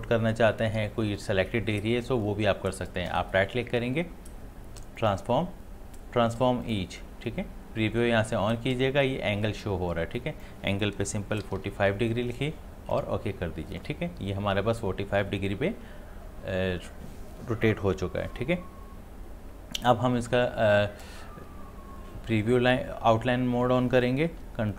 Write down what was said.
करना चाहते हैं, कोई सेलेक्टेड डिग्री है, सो वो भी आप कर सकते हैं। आप राइट क्लिक करेंगे, ट्रांसफॉर्म ईच, ठीक है, प्रीव्यू यहाँ से ऑन कीजिएगा, ये एंगल शो हो रहा है, ठीक है। एंगल पे सिंपल 45 डिग्री लिखिए और ओके कर दीजिए, ठीक है। ये हमारे पास 45 डिग्री पे रोटेट हो चुका है, ठीक है। अब हम इसका प्रीव्यू आउटलाइन मोड ऑन करेंगे,